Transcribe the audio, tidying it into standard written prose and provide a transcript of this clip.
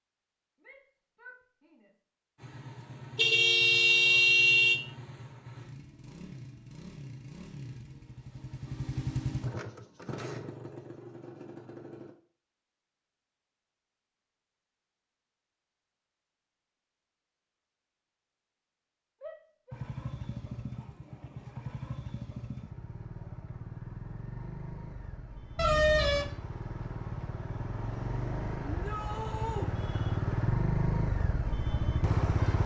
(no speech)